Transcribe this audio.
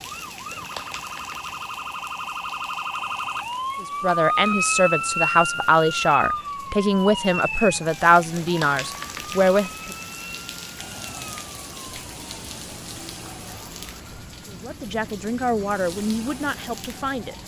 his brother and his servants to the house of Ali Shar, taking with him a purse of 1,000 dinars, wherewith let the jackal drink our water when he would not help to find it.